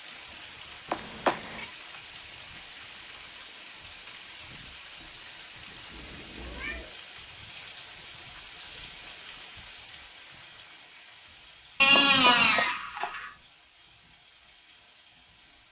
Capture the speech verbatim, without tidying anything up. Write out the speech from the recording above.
(no speech)